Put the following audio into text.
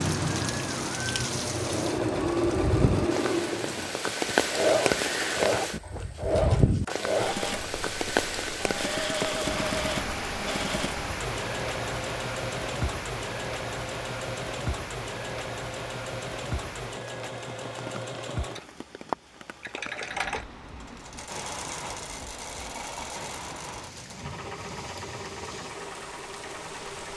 (no speech)